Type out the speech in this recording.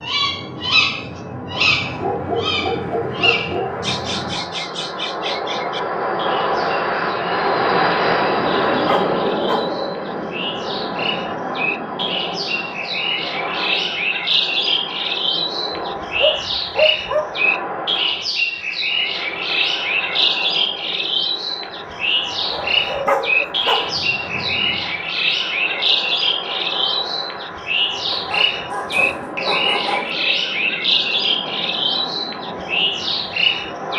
(no speech)